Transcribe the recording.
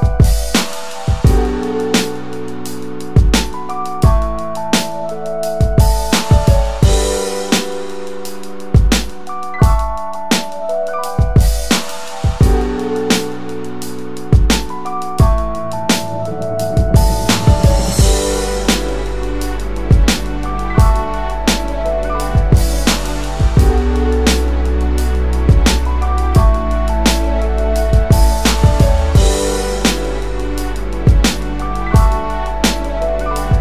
(no speech)